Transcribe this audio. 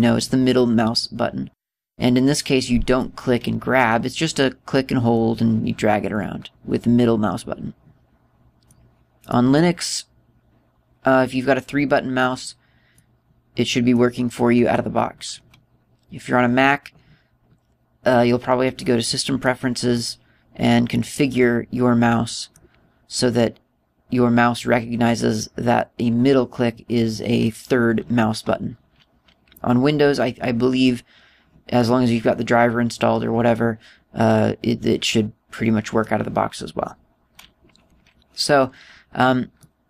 No, it's the middle mouse button. And in this case, you don't click and grab. It's just a click and hold, and you drag it around with the middle mouse button. On Linux, if you've got a 3-button mouse, it should be working for you out of the box. If you're on a Mac, you'll probably have to go to System Preferences and configure your mouse so that your mouse recognizes that a middle click is a 3rd mouse button. On Windows, I believe, as long as you've got the driver installed or whatever, it should pretty much work out of the box as well. So,